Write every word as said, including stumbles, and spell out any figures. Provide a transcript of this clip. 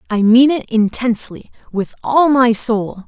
I mean it intensely, with all my soul.